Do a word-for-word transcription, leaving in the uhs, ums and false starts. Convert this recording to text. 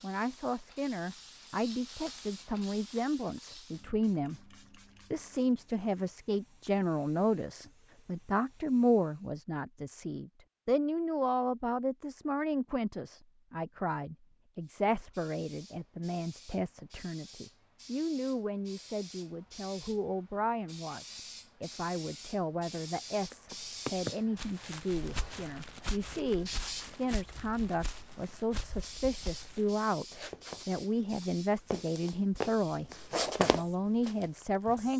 When I saw Skinner, I detected some resemblance between them. This seems to have escaped general notice, but Doctor Moore was not deceived. "Then you knew all about it this morning, Quintus?" I cried, exasperated at the man's taciturnity. "You knew when you said you would tell who O'Brien was, if I would tell whether the S had anything to do with Skinner. You see, Skinner's conduct was so suspicious throughout that we have investigated him thoroughly. But Maloney had several hank